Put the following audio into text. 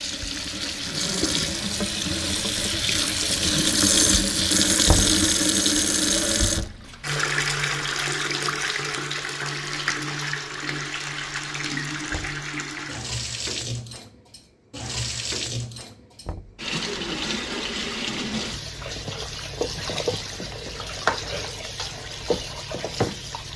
(no speech)